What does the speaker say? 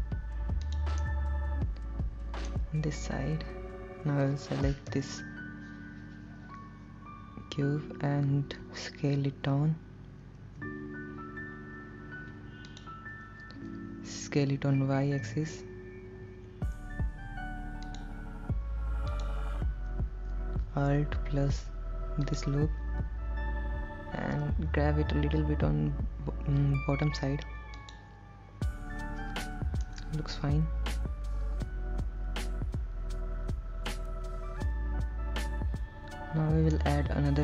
this side. Now I will select this cube and scale it down. Scale it on y-axis. Alt plus this loop and grab it a little bit on bottom side. Looks fine. Now we will add another